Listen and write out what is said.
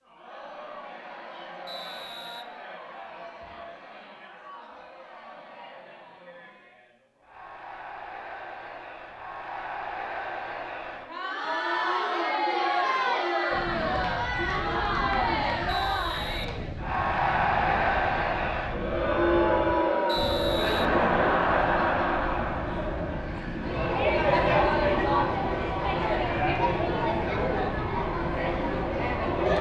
(no speech)